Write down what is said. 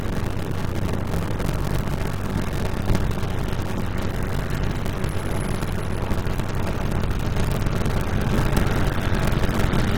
(no speech)